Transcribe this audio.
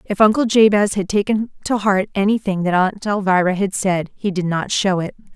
If Uncle Jabez had taken to heart anything that Aunt Elvira had said, he did not show it.